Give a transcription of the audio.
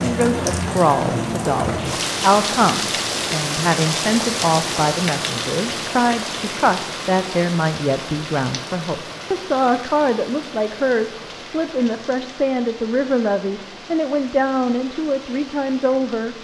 He wrote a scrawl to Dolly. "I'll come," and having sent it off by the messenger, tried to trust that there might yet be ground for hope. "I saw a car that looked like hers slip in the fresh sand at the river levee, and it went down and 2 or 3 times over.